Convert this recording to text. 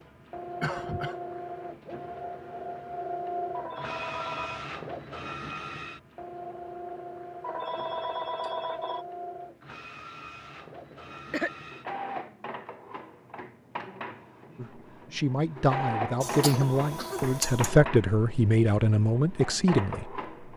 She might die without giving him life. Words had affected her, he made out in a moment, exceedingly.